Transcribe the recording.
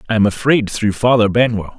I'm afraid through Father Benwell.